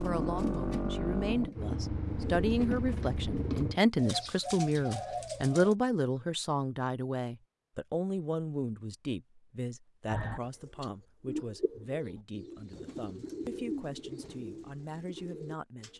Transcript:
For a long moment, she remained thus, studying her reflection, intent in this crystal mirror, and little by little her song died away. But only one wound was deep, viz., that across the palm, which was very deep under the thumb. A few questions to you on matters you have not mentioned.